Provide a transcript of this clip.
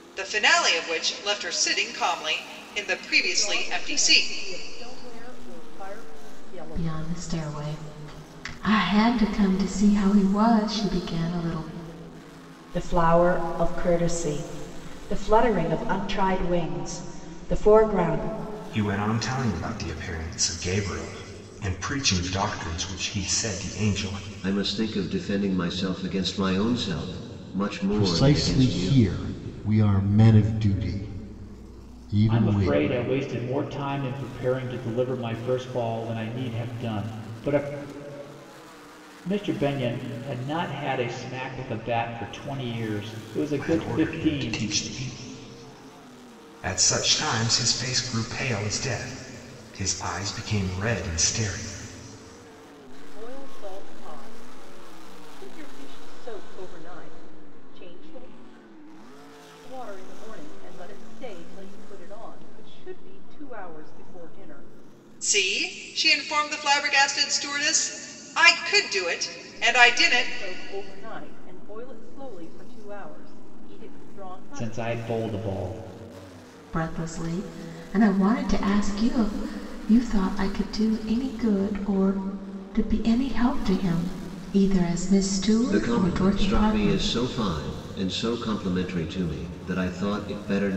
the finale of which left her sitting calmly in the previously empty seat. Beyond the stairway. I had to come to see how he was, she began a little. The flower of courtesy, the fluttering of untried wings, the foreground. He went on telling about the appearance of Gabriel, and preaching the doctrines which he said the angel. I must think of defending myself against my own self, much more precisely than against you. Here, we are men of duty. I'm afraid I wasted more time in preparing to deliver my first ball than I need have done. But if Mr. Benyon had not had a smack with a bat for 20 years, it was a good 15. To teach the people. At such times his face grew pale as death. His eyes became red and staring. Boil salt pot. Keep your fish soaked overnight. Change water in the morning and let it stay till you put it on, which should be 2 hours before dinner. See? She informed the flabbergasted stewardess. I could do it, and I didn't. Soak overnight and boil it slowly for 2 hours. Eat it with strong honey. Since I bowled the ball. Breathlessly, and I wanted to ask you if you thought I could do any good or to be any help to him, either as Miss Stewart or Dorothy struck me as so fine and so complimentary to me that I thought it better